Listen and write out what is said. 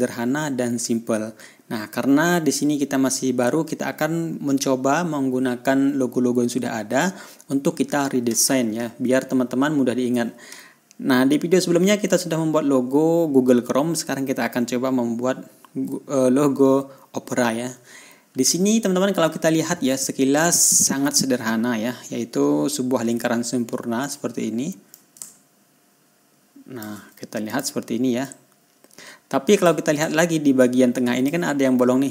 sederhana dan simple. Nah, karena di sini kita masih baru, kita akan mencoba menggunakan logo-logo yang sudah ada untuk kita redesign ya, biar teman-teman mudah diingat. Nah, di video sebelumnya kita sudah membuat logo Google Chrome, sekarang kita akan coba membuat logo Opera ya. Di sini teman-teman kalau kita lihat ya, sekilas sangat sederhana ya, yaitu sebuah lingkaran sempurna seperti ini. Nah, kita lihat seperti ini ya. Tapi kalau kita lihat lagi di bagian tengah ini kan ada yang bolong nih.